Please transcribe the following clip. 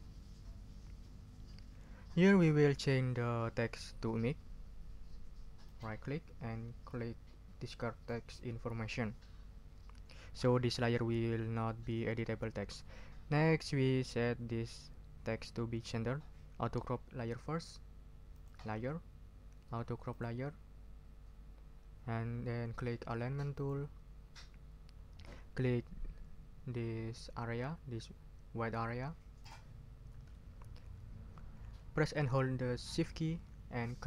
Here we will change the text to image. Right click and click discard text information. So this layer will not be editable text. Next we set this text to be centered. Auto crop layer first. Layer, auto crop layer, and then click alignment tool. Click this area, this white area. Press and hold the shift key and